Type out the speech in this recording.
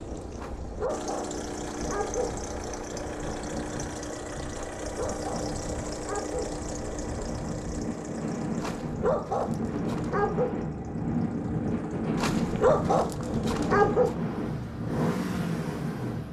(no speech)